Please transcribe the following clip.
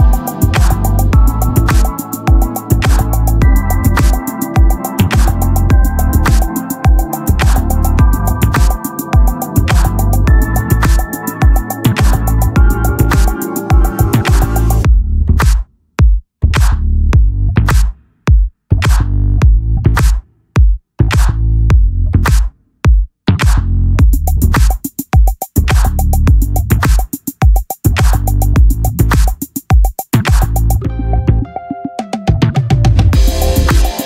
(no speech)